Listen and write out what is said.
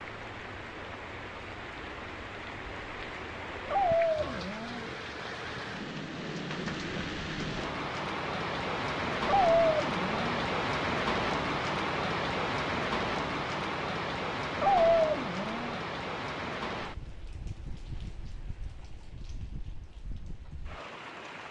(no speech)